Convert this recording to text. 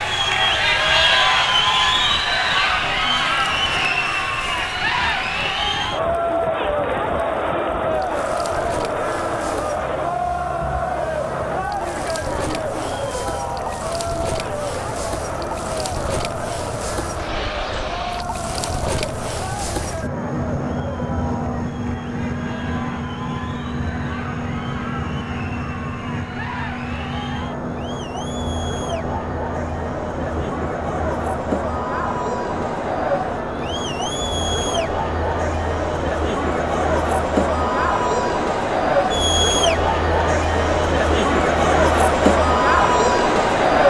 (no speech)